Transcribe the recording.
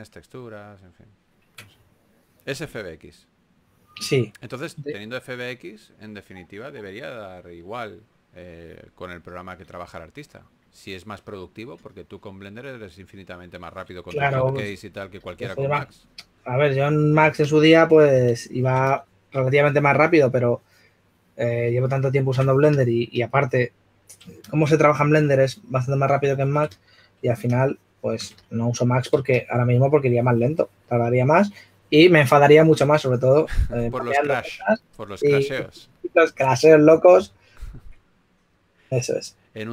texturas, en fin. No sé. Es FBX. Sí. Entonces, teniendo FBX, en definitiva, debería dar igual con el programa que trabaja el artista. Si es más productivo, porque tú con Blender eres infinitamente más rápido con tu hotkeys y tal que cualquiera con Max. A ver, yo en Max en su día pues iba relativamente más rápido, pero llevo tanto tiempo usando Blender y aparte, cómo se trabaja en Blender es bastante más rápido que en Max y al final pues no uso Max porque ahora mismo porque iría más lento, tardaría más y me enfadaría mucho más, sobre todo por los crash, por los crasheos. Los crasheos locos. Eso es.